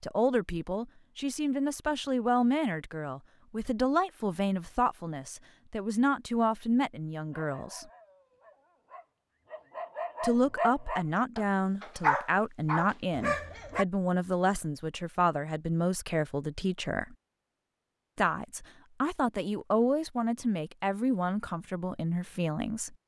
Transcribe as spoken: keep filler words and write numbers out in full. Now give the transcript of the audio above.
To older people, she seemed an especially well-mannered girl, with a delightful vein of thoughtfulness that was not too often met in young girls. To look up and not down, to look out and not in, had been one of the lessons which her father had been most careful to teach her. Besides, I thought that you always wanted to make everyone comfortable in her feelings.